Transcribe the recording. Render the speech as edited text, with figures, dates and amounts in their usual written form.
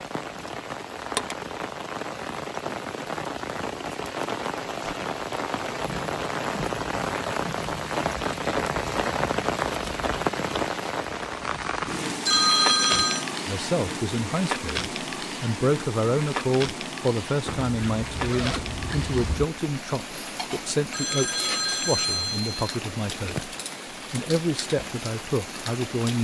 Myself was in high school and broke of our own accord, for the first time in my experience, into a jolting trot that sent the oats swashing in the pocket of my coat. In every step that I took I was drawing